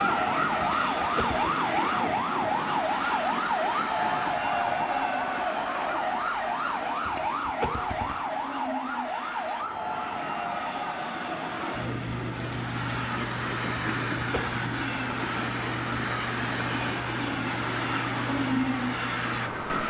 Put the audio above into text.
(no speech)